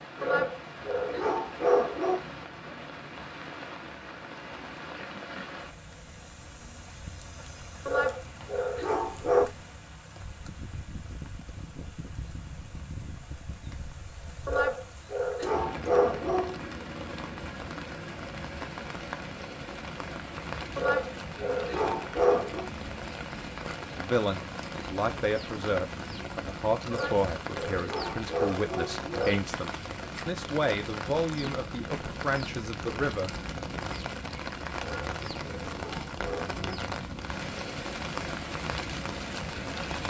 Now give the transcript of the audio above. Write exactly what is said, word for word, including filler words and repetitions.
The villain, whose life they had preserved, like a heart in the forehead, would appear as the principal witness against them. In this way the volume of the upper branches of the river